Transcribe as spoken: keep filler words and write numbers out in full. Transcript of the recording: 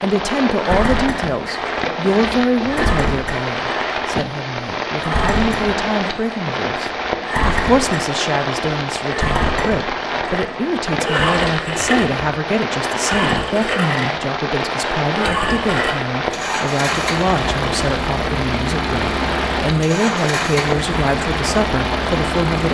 and attend to all the details. Your very words, my dear Camille, said Hermione, with an admirably timed break in the voice. Of course Missus Shadd is doing this to return her crib, but it irritates me more than I can say to have her get it just the same. That afternoon, Jack Rubinsky's private equity camera arrived at the lodge and was set up off the music room, and later, when the caterers arrived with the supper for the four hundred